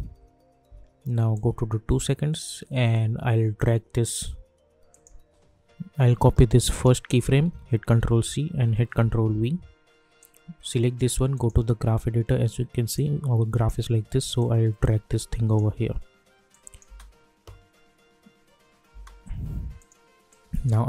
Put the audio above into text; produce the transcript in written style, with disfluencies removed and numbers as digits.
Now go to the 2 seconds and I'll drag this. I'll copy this first keyframe, hit Ctrl C and hit Ctrl V. Select this one, go to the graph editor. As you can see, our graph is like this, so I'll drag this thing over here. Now